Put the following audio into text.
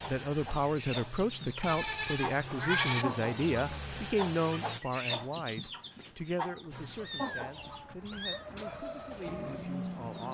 That other powers had approached the Count for the acquisition of his idea became known far and wide, together with the circumstance that he had unequivocally refused all